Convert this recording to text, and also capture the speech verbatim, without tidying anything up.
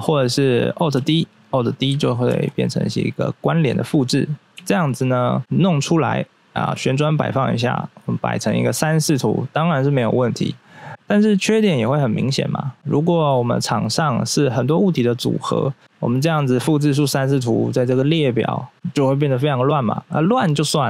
或者是 Alt D， Alt D 就会变成是一个关联的复制，这样子呢弄出来啊，旋转摆放一下，摆成一个三视图，当然是没有问题。但是缺点也会很明显嘛。如果我们场上是很多物体的组合，我们这样子复制出三视图，在这个列表就会变得非常乱嘛。啊，乱就算